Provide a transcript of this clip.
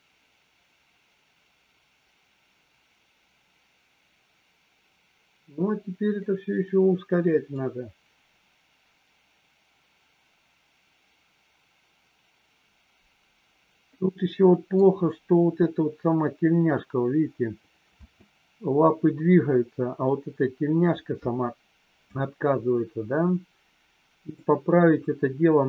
Ну а теперь это все еще ускорять надо. Тут еще вот плохо, что вот эта вот сама тельняшка, видите, лапы двигаются, а вот эта тельняшка сама отказывается, да? И поправить это дело